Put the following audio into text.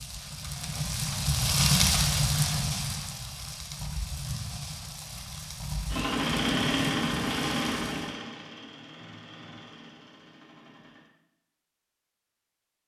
(no speech)